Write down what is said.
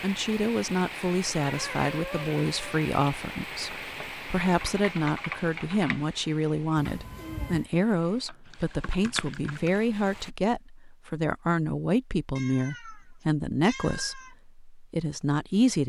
Conchita was not fully satisfied with the boy's free offerings. Perhaps it had not occurred to him what she really wanted. And arrows, but the paints will be very hard to get, for there are no white people near. And the necklace, it is not easy